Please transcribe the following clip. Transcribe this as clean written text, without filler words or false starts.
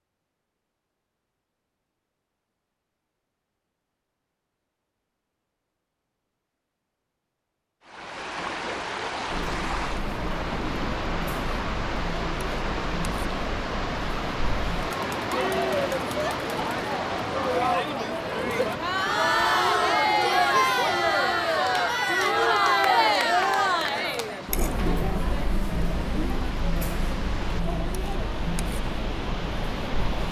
(no speech)